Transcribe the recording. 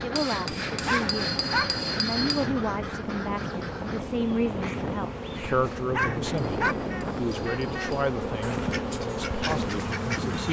It will last for 2 years, and then you will be wise to come back here for the same reasons to help. Character of the descendant, who is ready to try the thing until it's positive he can succeed.